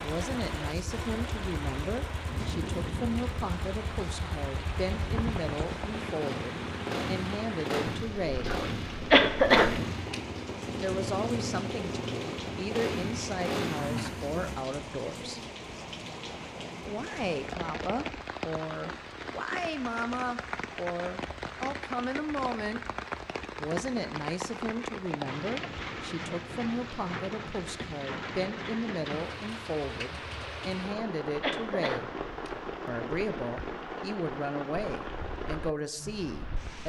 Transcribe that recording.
Wasn't it nice of him to remember? She took from her pocket a postcard, bent in the middle and folded, and handed it to Ray. There was always something to do, either inside the house or out of doors. Why, Papa? Or, why, Mama? Or, I'll come in a moment. Wasn't it nice of him to remember? She took from her pocket a postcard, bent in the middle and folded, and handed it to Ray. For agreeable, he would run away and go to sea